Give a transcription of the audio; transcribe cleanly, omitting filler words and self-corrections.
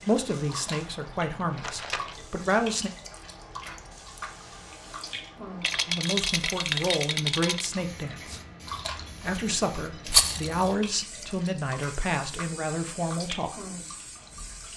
Most of these snakes are quite harmless, but rattlesnakes have the most important role in the Great Snake Dance. After supper, the hours till midnight are passed in rather formal talk.